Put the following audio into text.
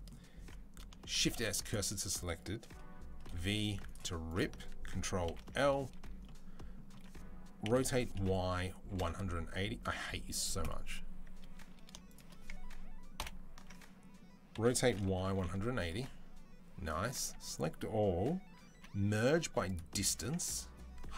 Shift S, cursor to selected, V to rip, Control L, rotate Y 180. I hate you so much. Rotate Y 180. Nice. Select all. Merge by distance.